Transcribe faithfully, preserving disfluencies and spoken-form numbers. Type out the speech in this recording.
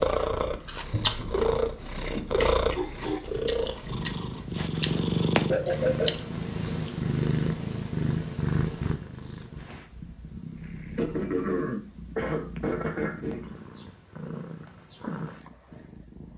(no speech)